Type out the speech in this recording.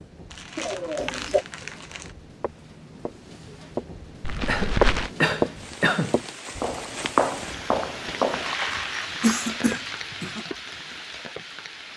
(no speech)